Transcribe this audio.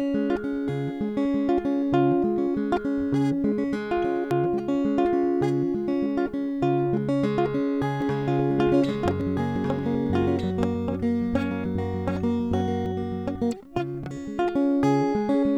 (no speech)